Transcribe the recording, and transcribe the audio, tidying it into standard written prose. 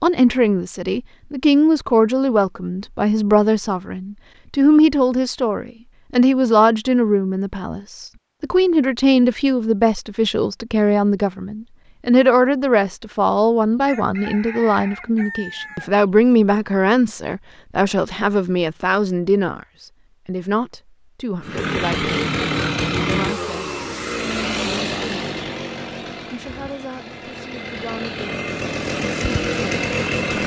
On entering the city, the king was cordially welcomed by his brother sovereign, to whom he told his story, and he was lodged in a room in the palace. The queen had retained a few of the best officials to carry on the government, and had ordered the rest to fall one by one into the line of communication. "If thou bring me back her answer, thou shalt have of me 1,000 dinars, and if not, 200 for thy